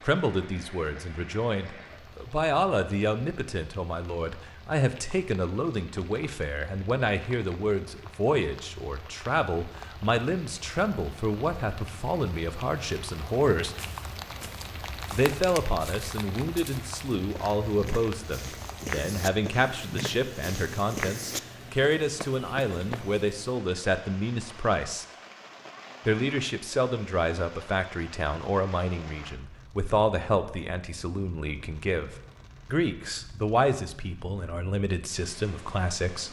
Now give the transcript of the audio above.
trembled at these words and rejoined, "By Allah the Omnipotent, O my lord, I have taken a loathing to wayfare, and when I hear the words voyage or travel, my limbs tremble for what hath befallen me of hardships and horrors." They fell upon us and wounded and slew all who opposed them. Then, having captured the ship and her contents, carried us to an island where they sold us at the meanest price. Their leadership seldom dries up a factory town or a mining region, with all the help the Anti-Saloon League can give. Greeks, the wisest people in our limited system of classics,